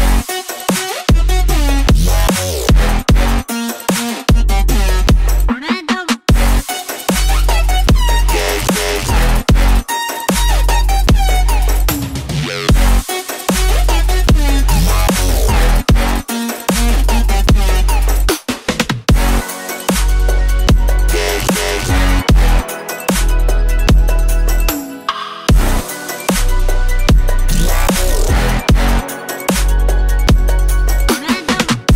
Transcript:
(no speech)